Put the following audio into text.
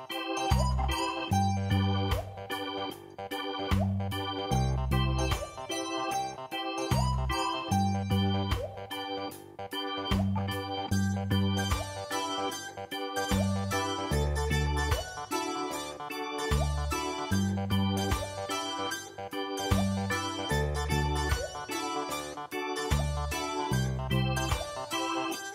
(no speech)